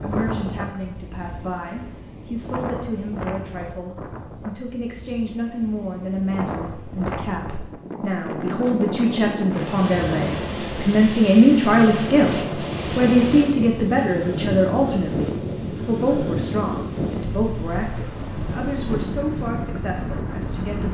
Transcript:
A merchant happening to pass by, he sold it to him for a trifle, and took in exchange nothing more than a mantle and a cap. Now, behold the two chieftains upon their legs, commencing a new trial of skill, where they seemed to get the better of each other alternately, for both were strong, and both were active. Others were so far successful as to get the